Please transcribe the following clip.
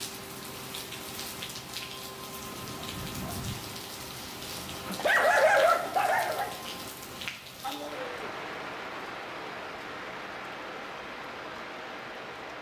(no speech)